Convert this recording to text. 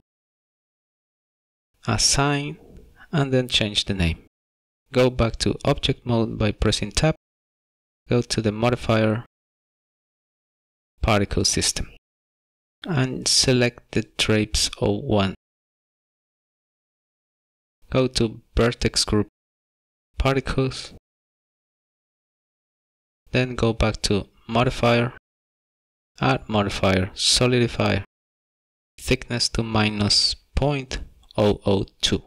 assign, and then change the name. Go back to object mode by pressing Tab. Go to the modifier particle system and select the trace 01. Go to vertex group particles, then go back to modifier, add modifier solidifier, thickness to -0.002.